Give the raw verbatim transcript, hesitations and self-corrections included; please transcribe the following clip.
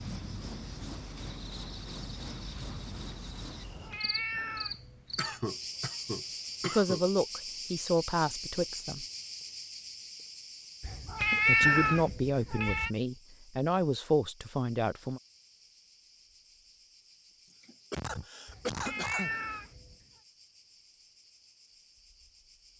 because of a look he saw pass betwixt them. But he would not be open with me, and I was forced to find out for myself.